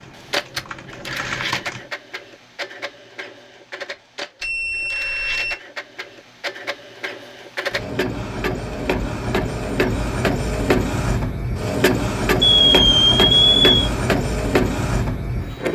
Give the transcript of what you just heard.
(no speech)